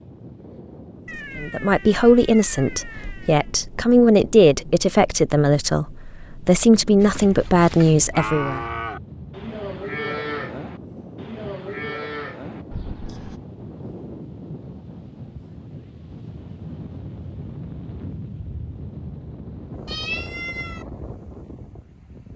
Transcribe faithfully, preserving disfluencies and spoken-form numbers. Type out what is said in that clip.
that might be wholly innocent, yet, coming when it did, it affected them a little. There seemed to be nothing but bad news everywhere.